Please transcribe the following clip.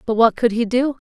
But what could he do?